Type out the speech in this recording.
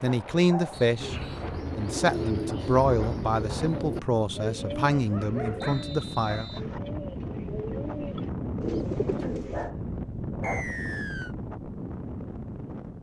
Then he cleaned the fish and set them to broil by the simple process of hanging them in front of the fire.